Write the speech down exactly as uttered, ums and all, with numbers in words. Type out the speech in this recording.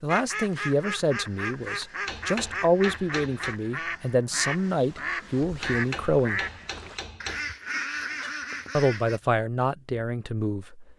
The last thing he ever said to me was, "Just always be waiting for me, and then some night you will hear me crowing." Huddled by the fire, not daring to move,